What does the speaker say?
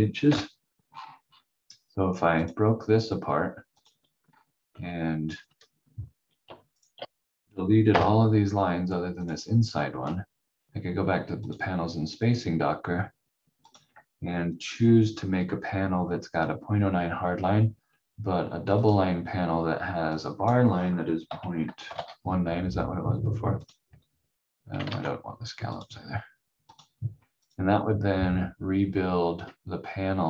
inches. So if I broke this apart and deleted all of these lines other than this inside one, I could go back to the panels and spacing docker and choose to make a panel that's got a 0.09 hard line, but a double line panel that has a bar line that is 0.19. Is that what it was before? I don't want the scallops either. And that would then rebuild the panel